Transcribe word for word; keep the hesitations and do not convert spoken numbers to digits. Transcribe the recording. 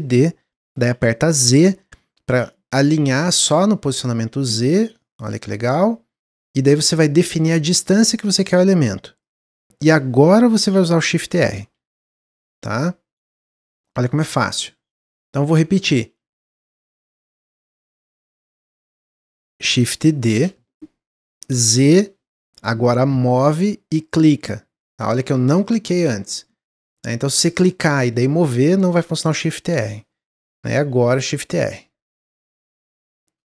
D, daí aperta Z para alinhar só no posicionamento Z, olha que legal, e daí você vai definir a distância que você quer o elemento. E agora você vai usar o Shift R, tá? Olha como é fácil. Então eu vou repetir. Shift D, Z, agora move e clica. Tá? Olha que eu não cliquei antes. Então se você clicar e daí mover, não vai funcionar o Shift R. Agora Shift R.